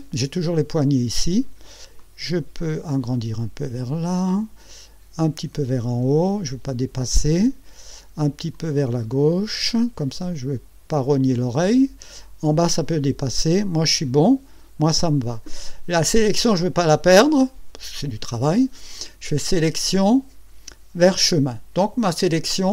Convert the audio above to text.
J'ai toujours les poignées ici. Je peux agrandir un peu vers là, un petit peu vers en haut, je ne veux pas dépasser, un petit peu vers la gauche, comme ça je ne veux pas rogner l'oreille. En bas ça peut dépasser, moi je suis bon, moi ça me va. La sélection je ne veux pas la perdre, parce que c'est du travail. Je fais sélection vers chemin. Donc ma sélection